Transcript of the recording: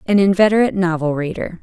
an inveterate novel reader.